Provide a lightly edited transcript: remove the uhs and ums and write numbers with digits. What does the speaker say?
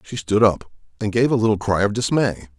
She stood up and gave a little cry of dismay.